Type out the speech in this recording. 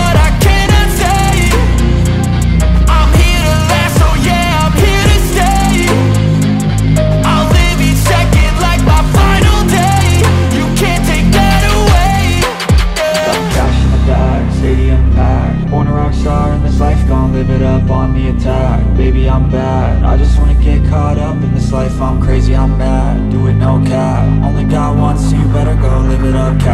But I cannot say I'm here to last, so yeah, I'm here to stay. I'll live each second like my final day. You can't take that away. Crash in the dark, stadium packed. Born a rock star in this life, gon' live it up on the attack. Baby, I'm bad, I just wanna get caught up in this life. I'm crazy, I'm mad, do it no cap. Only got one, so you better go live it up.